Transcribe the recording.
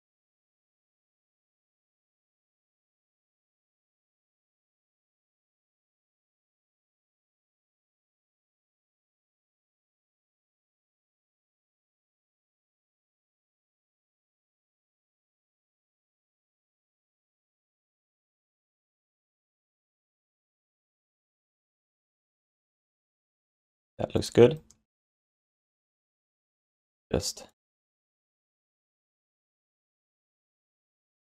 That looks good. Just